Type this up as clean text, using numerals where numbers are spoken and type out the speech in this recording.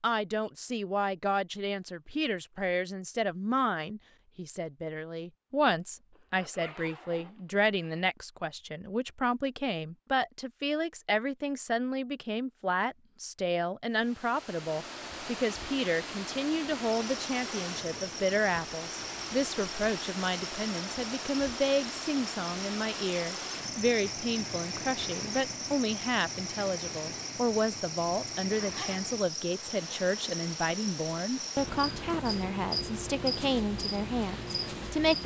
I don't see why God should answer Peter's prayers instead of mine," he said bitterly. "Once," I said briefly, dreading the next question, which promptly came. But to Felix everything suddenly became flat, stale, and unprofitable, because Peter continued to hold the championship of bitter apples. This reproach of my dependence had become a vague sing-song in my ear, very painful and crushing, but only half intelligible. Or was the vault under the chancel of Gateshead Church an inviting bourne? A cocked hat on their heads and stick a cane into their hands, to make